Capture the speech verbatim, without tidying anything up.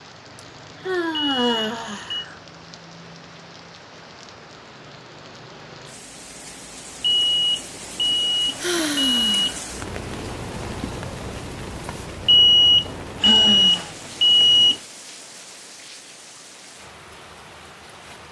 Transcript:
(no speech)